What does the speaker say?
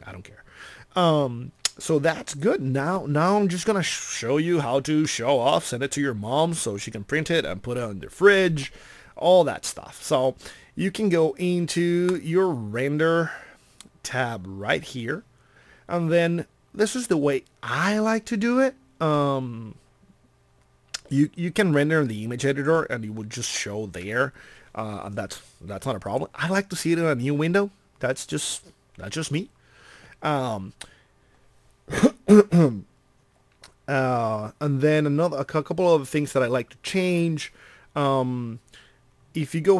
I don't care. So that's good. Now I'm just going to show you how to show off, send it to your mom so she can print it and put it on the fridge, all that stuff. So you can go into your render tab right here. And then this is the way I like to do it. You can render in the image editor and it would just show there. And that's not a problem. I like to see it in a new window. That's just me. And then a couple of things that I like to change. If you go